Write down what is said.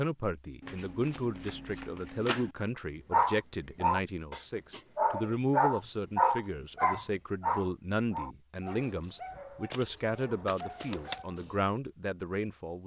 Kanuparthy in the Guntur district of the Telugu country objected in 1906 to the removal of certain figures of the sacred bull Nandi and lingams which were scattered about the fields on the ground that the rainfall